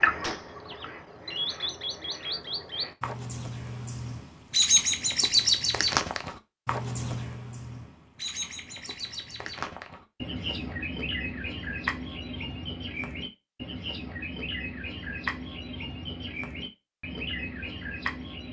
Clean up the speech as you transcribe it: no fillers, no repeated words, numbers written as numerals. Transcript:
(no speech)